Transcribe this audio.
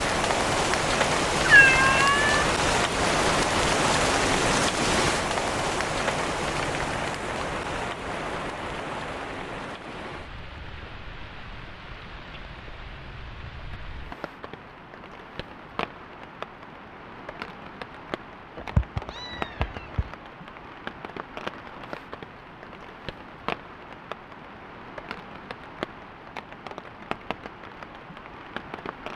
(no speech)